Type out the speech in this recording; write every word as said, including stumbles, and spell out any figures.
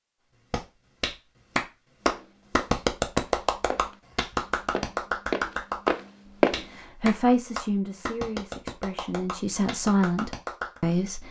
Her face assumed a serious expression and she sat silent.